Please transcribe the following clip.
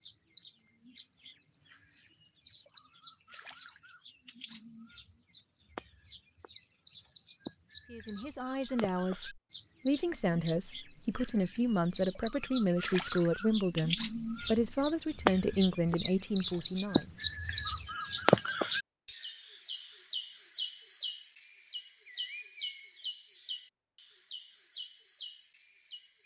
Tears in his eyes and ours. Leaving Sandhurst, he put in a few months at a preparatory military school at Wimbledon, but his father's return to England in 1849.